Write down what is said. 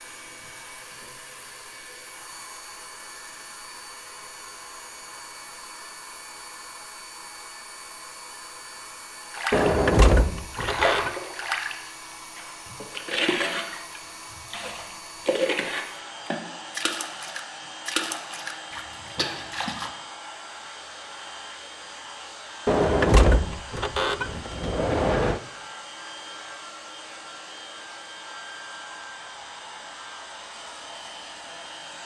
(no speech)